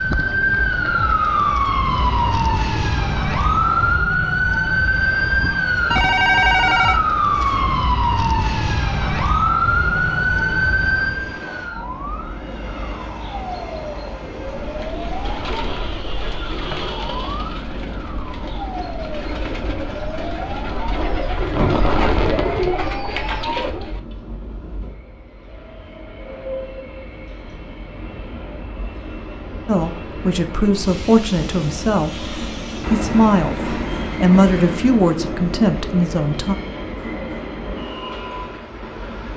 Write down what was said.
Which had proved so fortunate to himself, he smiled and muttered a few words of contempt in his own tongue.